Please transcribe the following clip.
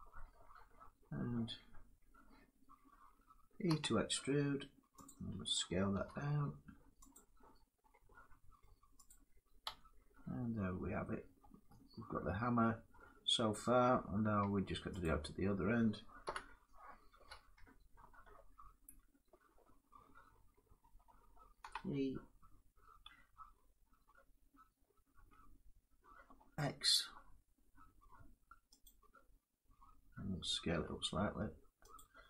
and E to extrude. I'm going to scale that down, and there we have it. We've got the hammer so far, and now we just got to go to the other end. E, X, and we'll scale it up slightly.